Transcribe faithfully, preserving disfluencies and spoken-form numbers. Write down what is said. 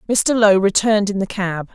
Mister Lowe returned in the cab.